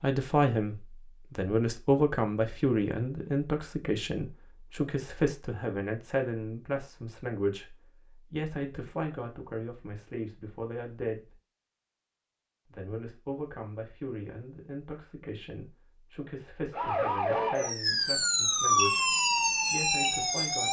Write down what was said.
I defy him." Then, almost overcome by fury and intoxication, shook his fist to heaven and said in blasphemous language, "Yes, I defy God to carry off my slaves before they are dead." Then, almost overcome by fury and intoxication, shook his fist to heaven and said in blasphemous language, "Yes, I defy God